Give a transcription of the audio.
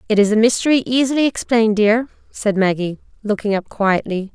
"It is a mystery easily explained, dear," said Maggie, looking up quietly.